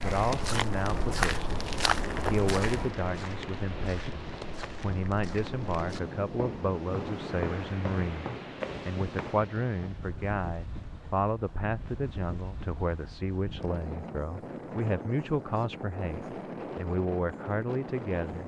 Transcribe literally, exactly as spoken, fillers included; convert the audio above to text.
but all seemed now propitious. He awaited the darkness with impatience, when he might disembark a couple of boatloads of sailors and marines, and with the quadroon for guide, follow the path through the jungle to where the Sea Witch lay. Bro, we have mutual cause for hate, and we will work heartily together